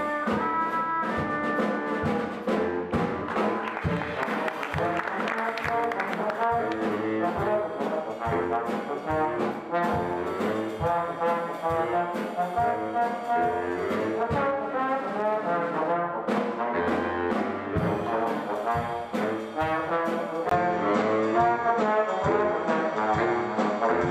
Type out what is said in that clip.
(no speech)